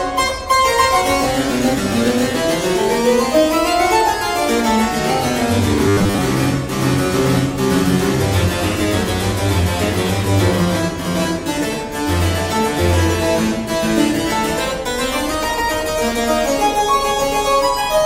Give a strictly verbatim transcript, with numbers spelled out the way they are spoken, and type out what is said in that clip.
(no speech)